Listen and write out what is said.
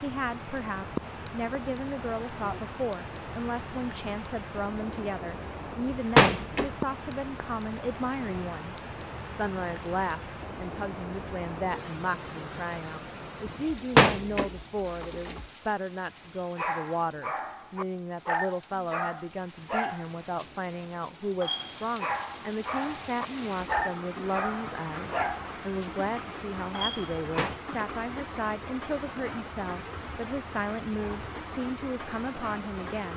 He had, perhaps, never given the girl a thought before, unless when chance had thrown them together, and even then his thoughts had been common, admiring ones. Sunrise laughed, and tugged him this way and that, and mocked him, crying out, "If you do not know before that it is better not to go into the water," meaning that the little fellow had begun to beat him without finding out who was the stronger. And the King sat and watched them with love in his eyes, and was glad to see how happy they were. He sat by her side until the curtain fell, but his silent mood seemed to have come upon him again.